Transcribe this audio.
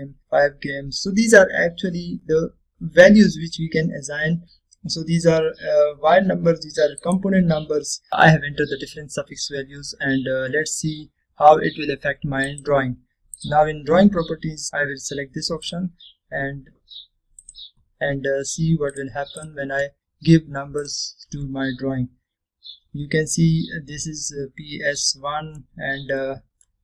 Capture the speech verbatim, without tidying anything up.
five games. So these are actually the values which we can assign. So these are uh, wire numbers, these are component numbers. I have entered the different suffix values, and uh, let's see how it will affect my drawing. Now in drawing properties, I will select this option and and uh, see what will happen when I give numbers to my drawing. You can see uh, this is uh, P S one, and uh,